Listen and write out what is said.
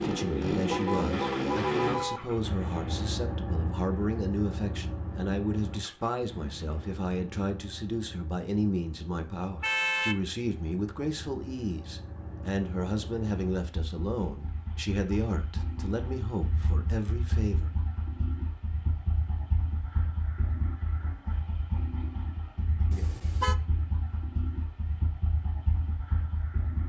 Situated as she was, I could not suppose her heart susceptible of harboring a new affection, and I would have despised myself if I had tried to seduce her by any means in my power. She received me with graceful ease, and her husband having left us alone, she had the art to let me hope for every favor.